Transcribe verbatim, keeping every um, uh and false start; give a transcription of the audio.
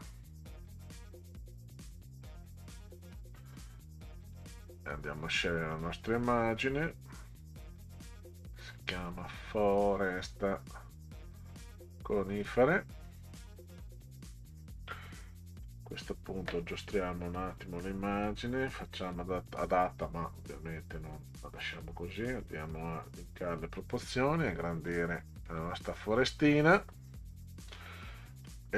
Andiamo a scegliere la nostra immagine, si chiama foresta conifere. A questo punto aggiustiamo un attimo l'immagine, facciamo adatta, ma ovviamente non la lasciamo così, andiamo a linkare le proporzioni, a ingrandire la nostra forestina